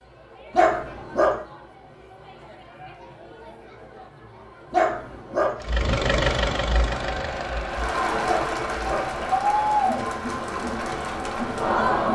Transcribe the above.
(no speech)